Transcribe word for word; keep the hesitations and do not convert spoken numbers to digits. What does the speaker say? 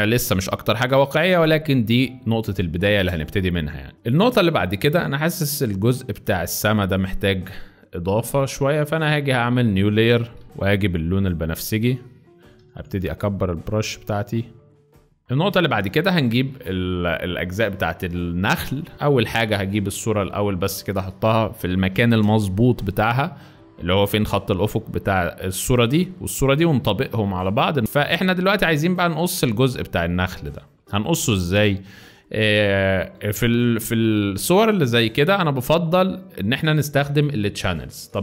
لسه مش اكتر حاجه واقعيه، ولكن دي نقطه البدايه اللي هنبتدي منها يعني. النقطه اللي بعد كده انا حاسس الجزء بتاع السما ده محتاج اضافه شويه، فانا هاجي هعمل نيو لاير وهاجي باللون البنفسجي هبتدي اكبر البرش بتاعتي. النقطة اللي بعد كده هنجيب الأجزاء بتاعت النخل. أول حاجة هجيب الصورة الأول بس كده أحطها في المكان المظبوط بتاعها اللي هو فين خط الأفق بتاع الصورة دي والصورة دي ونطبقهم على بعض. فإحنا دلوقتي عايزين بقى نقص الجزء بتاع النخل ده. هنقصه إزاي؟ في في الصور اللي زي كده أنا بفضل إن إحنا نستخدم التشانلز. طب